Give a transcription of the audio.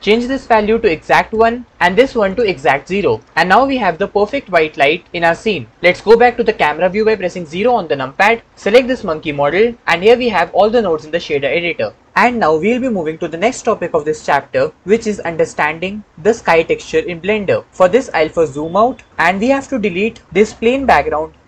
Change this value to exact 1 and this one to exact 0. And now we have the perfect white light in our scene. Let's go back to the camera view by pressing 0 on the numpad, select this monkey model, and here we have all the nodes in the shader editor. And now we'll be moving to the next topic of this chapter, which is understanding the sky texture in Blender. For this I'll first zoom out and we have to delete this plain background